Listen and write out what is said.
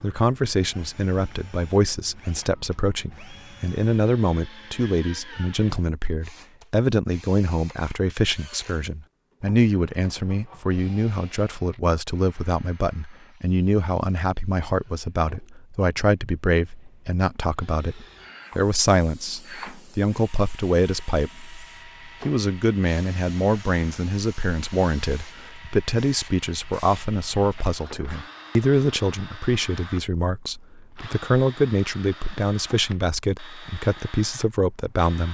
Their conversation was interrupted by voices and steps approaching, and in another moment 2 ladies and a gentleman appeared, evidently going home after a fishing excursion. I knew you would answer me, for you knew how dreadful it was to live without my button, and you knew how unhappy my heart was about it, though I tried to be brave and not talk about it. There was silence. The uncle puffed away at his pipe. He was a good man and had more brains than his appearance warranted, but Teddy's speeches were often a sore puzzle to him. Neither of the children appreciated these remarks, but the colonel good-naturedly put down his fishing basket and cut the pieces of rope that bound them.